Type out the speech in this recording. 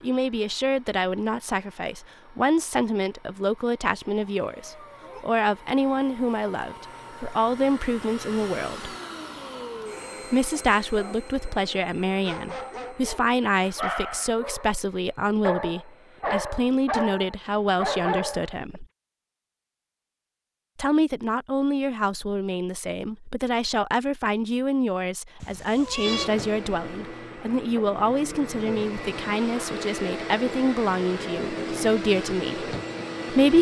you may be assured that I would not sacrifice one sentiment of local attachment of yours, or of anyone whom I loved, for all the improvements in the world." Mrs. Dashwood looked with pleasure at Marianne, whose fine eyes were fixed so expressively on Willoughby, as plainly denoted how well she understood him. "Tell me that not only your house will remain the same, but that I shall ever find you and yours as unchanged as your dwelling, and that you will always consider me with the kindness which has made everything belonging to you so dear to me. Maybe